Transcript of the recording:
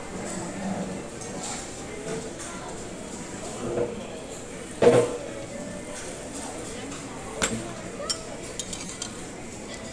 (no speech)